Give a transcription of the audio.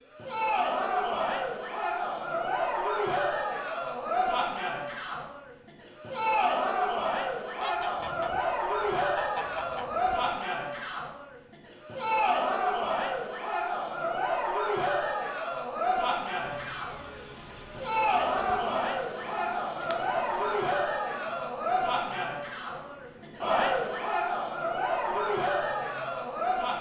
(no speech)